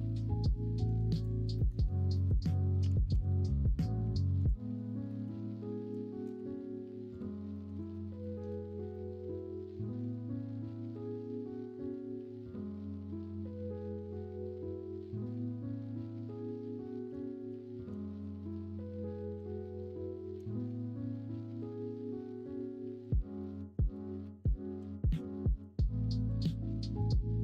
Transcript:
(no speech)